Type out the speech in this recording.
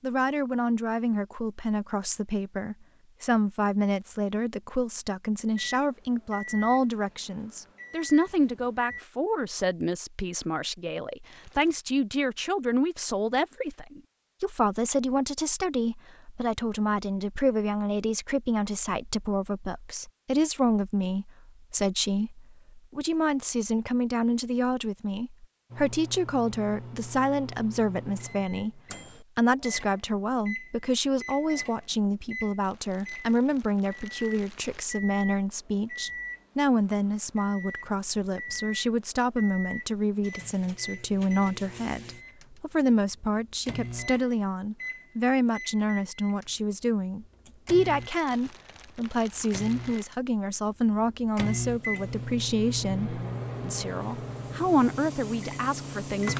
The rider went on driving her quill pen across the paper. Some 5 minutes later the quill stuck and sent a shower of ink blots in all directions. "There's nothing to go back for," said Miss Peasemarsh gaily. "Thanks to you dear children, we've sold everything." "Your father said you wanted to study, but I told him I didn't approve of young ladies creeping out of sight to pore over books." "It is wrong of me," said she. "Would you mind, Susan, coming down into the yard with me?" Her teacher called her the silent, observant Miss Fanny, and that described her well, because she was always watching the people about her and remembering their peculiar tricks of manner and speech. Now and then a smile would cross her lips, or she would stop a moment to reread a sentence or two and nod her head. But for the most part she kept steadily on, very much in earnest in what she was doing. "'Deed I can," replied Susan, who was hugging herself and rocking on the sofa with appreciation. "Cyril, how on earth are we to ask for things